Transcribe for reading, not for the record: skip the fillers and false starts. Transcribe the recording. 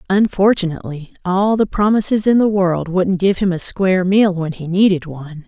Unfortunately, all the promises in the world wouldn't give him a square meal when he needed one.